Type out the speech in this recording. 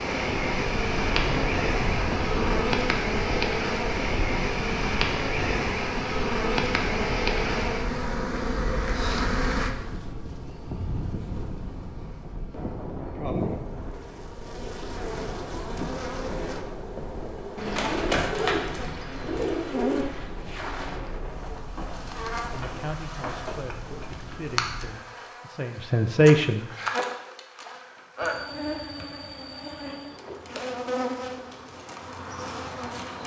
Probably. And counting how square foot experiencing the same sensation.